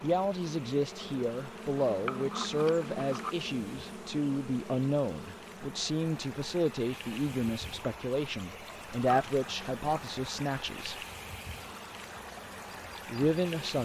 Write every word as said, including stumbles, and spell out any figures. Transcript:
Realities exist here below which serve as issues to the unknown, which seem to facilitate the eagerness of speculation, and at which hypothesis snatches. Riven